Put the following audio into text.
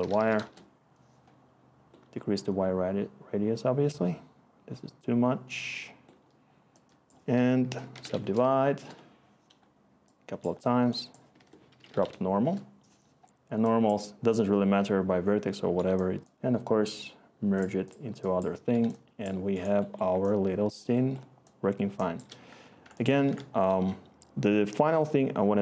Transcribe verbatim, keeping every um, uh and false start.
the wire. Decrease the wire radi radius, obviously. This is too much. And subdivide a couple of times. Drop to normal. And normals doesn't really matter by vertex or whatever. And of course, merge it into other thing. And we have our little scene working fine. Again, um, the final thing I want to